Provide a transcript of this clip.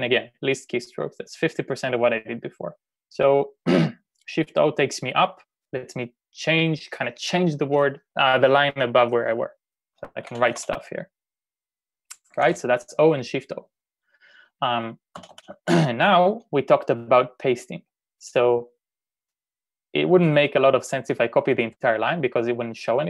again, least keystrokes, that's 50% of what I did before. So Shift O takes me up, lets me change the word, the line above where I were. So I can write stuff here, right? So that's O and Shift O. Now we talked about pasting. So it wouldn't make a lot of sense if I copy the entire line because it wouldn't show anything.